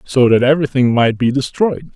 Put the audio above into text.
so that everything might be destroyed.